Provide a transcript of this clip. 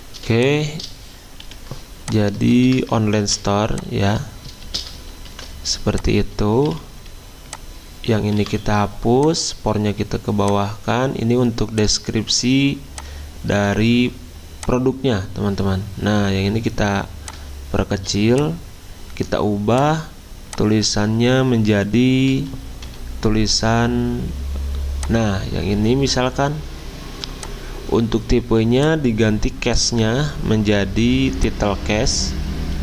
Oke, jadi online store ya, seperti itu. Yang ini kita hapus, spornya kita ke bawahkan. Ini untuk deskripsi dari produknya teman-teman. Nah, yang ini kita perkecil, kita ubah tulisannya menjadi tulisan. Nah, yang ini misalkan untuk tipenya diganti case-nya menjadi title case.